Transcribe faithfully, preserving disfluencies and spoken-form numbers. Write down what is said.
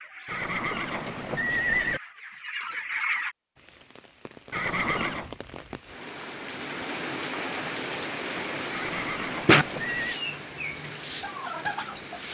(no speech)